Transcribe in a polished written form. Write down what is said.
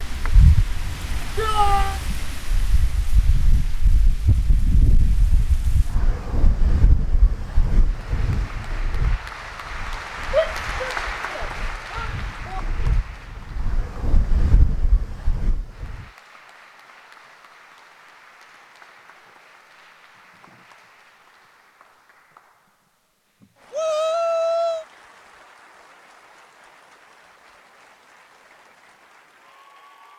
(no speech)